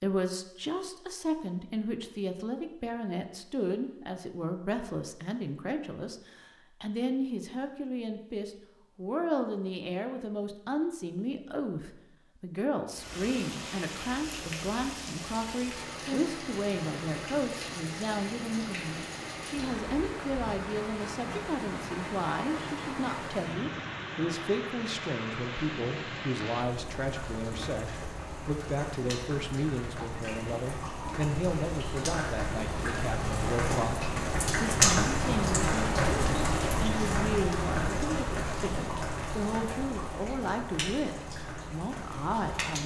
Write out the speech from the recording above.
There was just a second in which the athletic baronet stood, as it were, breathless and incredulous, and then his Herculean fist whirled in the air with a most unseemly oath. The girls screamed, and a crash of glass and crockery, whisked away by their coats, resounded in the room. She has any clear idea on the subject, I don't see why she should not tell you. It is fatefully strange when people, whose lives tragically intersect, look back to their first meetings with one another, and Hale never forgot that night to the captain of the Red Fox. His understanding was intelligent, and his views were political, or true, or like to wit. Not I,